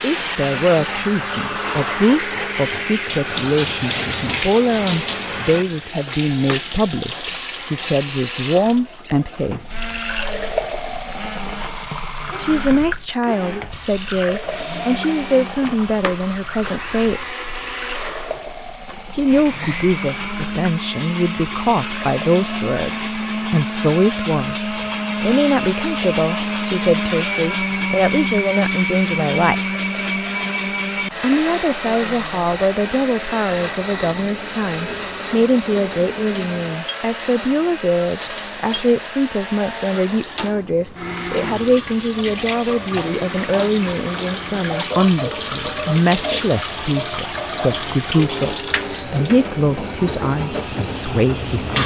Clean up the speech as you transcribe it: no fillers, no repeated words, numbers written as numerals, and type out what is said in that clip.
If there were treason or proofs of secret relations between Paula and David had been made public, he said with warmth and haste. "She's a nice child," said Grace, "and she deserves something better than her present fate." He knew Kutuzov's attention would be caught by those words, and so it was. "They may not be comfortable," she said tersely, "but at least they will not endanger my life." On the other side of the hall were the double parlors of the governor's time, made into a great living room. As for Beulah village, after its sleep of months under deep snowdrifts, it had awakened to the adorable beauty of an early New England summer. Wonderful, matchless beauty, said Kutuzov, and he closed his eyes and swayed his head.